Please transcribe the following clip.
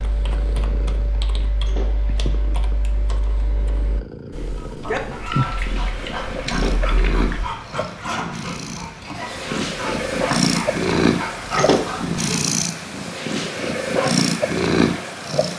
(no speech)